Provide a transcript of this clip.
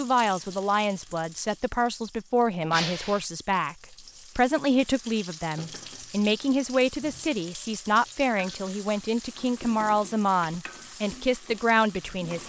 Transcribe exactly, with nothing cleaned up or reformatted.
Two vials with the lion's blood, set the parcels before him on his horse's back. Presently he took leave of them and, making his way to the city, ceased not faring till he went in to King Kamar al Zaman and kissed the ground between his